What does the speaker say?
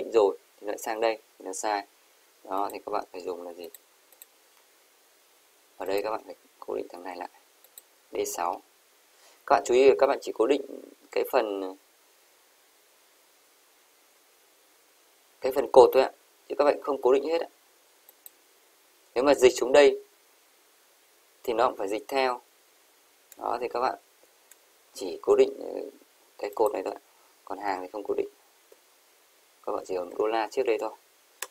rồi thì lại sang đây thì nó sai. Đó thì các bạn phải dùng là gì? Ở đây các bạn phải cố định thằng này lại D6. Các bạn chú ý là các bạn chỉ cố định cái phần cột thôi ạ, chứ các bạn không cố định hết ạ. Nếu mà dịch xuống đây thì nó cũng phải dịch theo. Đó thì các bạn chỉ cố định cái cột này thôi, còn hàng thì không cố định. Các bạn chỉ ở $1 trước đây thôi.